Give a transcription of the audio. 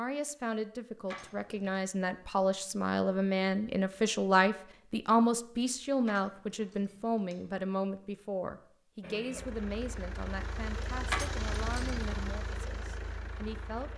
Marius found it difficult to recognize in that polished smile of a man in official life the almost bestial mouth which had been foaming but a moment before. He gazed with amazement on that fantastic and alarming metamorphosis, and he felt